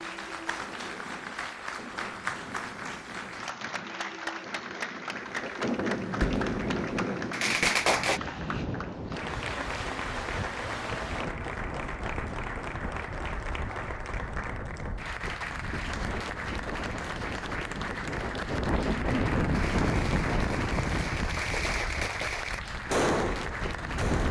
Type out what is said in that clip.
(no speech)